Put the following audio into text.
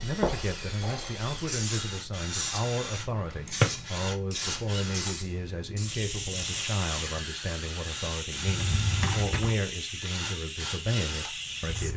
Never forget that unless the outward and visible signs of our authority are always before a native, he is as incapable as a child of understanding what authority means, or where is the danger of disobeying it.